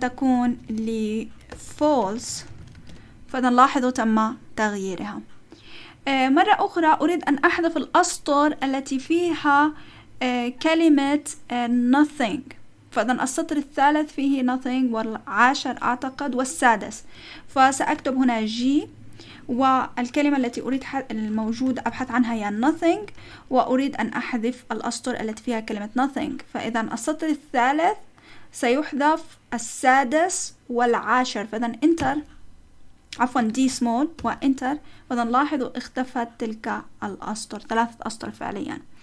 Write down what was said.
تكون لفولس، فإذا لاحظوا تم تغييرها. مرة أخرى أريد أن أحذف الأسطر التي فيها كلمة nothing، فإذا السطر الثالث فيه nothing والعاشر أعتقد والسادس، فسأكتب هنا G، والكلمة التي أريد الموجود أبحث عنها هي nothing، وأريد أن أحذف الأسطر التي فيها كلمة nothing، فإذا السطر الثالث سيحذف السادس والعاشر، فإذا enter عفوا D small وانتر، فإذا لاحظوا اختفت تلك الأسطر، 3 أسطر فعليا.